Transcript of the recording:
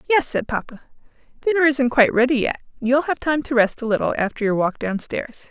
"Yes," said Papa. "Dinner isn't quite ready yet. You'll have time to rest a little after your walk downstairs."